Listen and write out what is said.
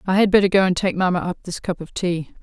I had better go and take Mama up this cup of tea.